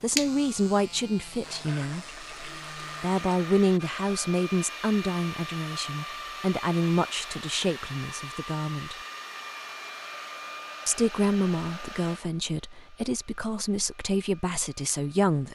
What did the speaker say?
There's no reason why it shouldn't fit, you know, thereby winning the housemaiden's undying adoration and adding much to the shapeliness of the garment. "Still, Grandmamma," the girl ventured, "it is because Miss Octavia Bassett is so young